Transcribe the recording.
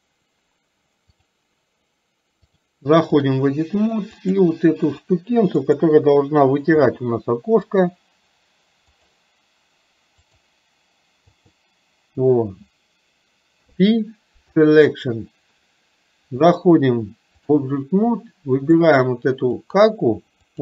Заходим в Edit Mode и вот эту штукенцию, которая должна вытирать у нас окошко. Вот. И Selection. Заходим в Object Mode, выбираем вот эту каку.